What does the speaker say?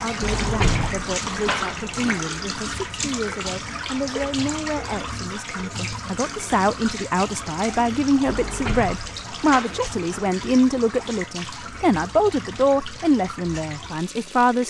Our great grandmother bought the boots out from England with her 60 years ago, and they grow nowhere else in this country. I got the sow into the outer sty by giving her bits of bread, while the Chetterleys went in to look at the litter. Then I bolted the door and left them there. Once if Father's